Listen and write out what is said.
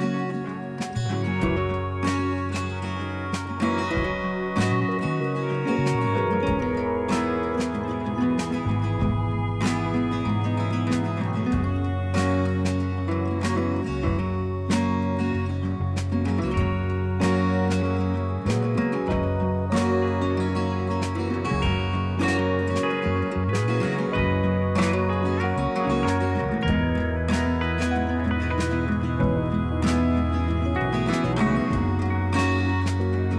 (no speech)